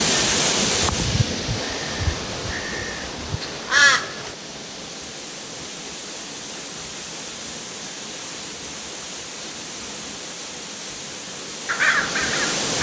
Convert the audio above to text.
(no speech)